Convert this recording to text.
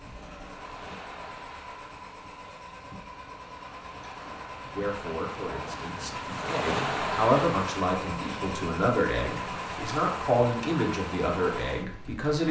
Wherefore, for instance, an egg, however much like and equal to another egg, is not called an image of the other egg because it